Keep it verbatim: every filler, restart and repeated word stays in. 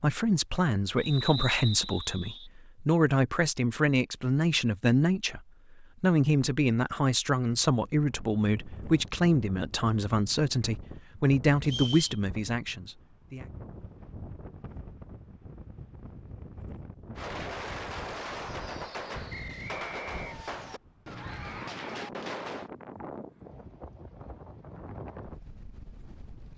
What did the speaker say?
My friend's plans were incomprehensible to me, nor had I pressed him for any explanation of their nature, knowing him to be in that high-strung and somewhat irritable mood which claimed him at times of uncertainty, when he doubted the wisdom of his actions. The act